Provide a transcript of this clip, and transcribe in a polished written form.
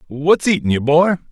What's eating you, boy?